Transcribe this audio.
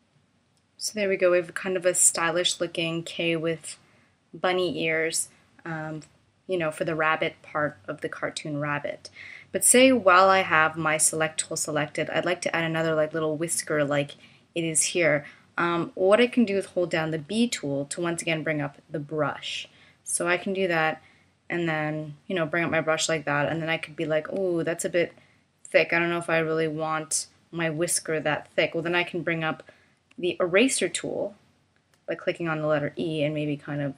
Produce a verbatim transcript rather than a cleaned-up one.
So there we go, we have kind of a stylish looking K with bunny ears, um, you know, for the rabbit part of the cartoon rabbit. But say while I have my select tool selected, I'd like to add another like little whisker like it is here. Um, what I can do is hold down the B tool to once again bring up the brush. So I can do that and then, you know, bring up my brush like that, and then I could be like, oh, that's a bit thick. I don't know if I really want my whisker that thick. Well, then I can bring up the eraser tool by clicking on the letter E and maybe kind of